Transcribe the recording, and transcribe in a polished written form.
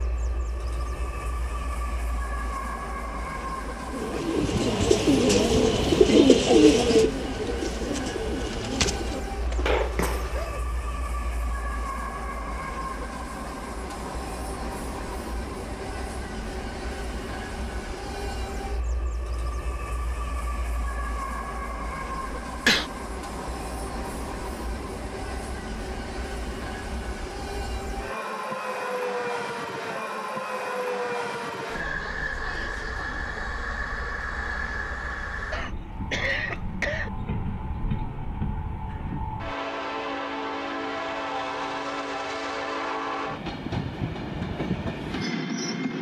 (no speech)